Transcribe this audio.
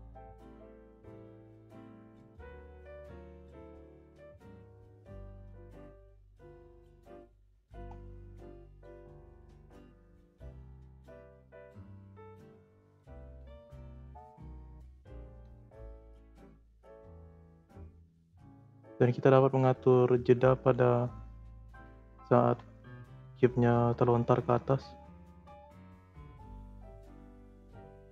Dan kita dapat mengatur jeda pada saat cube-nya terlontar ke atas.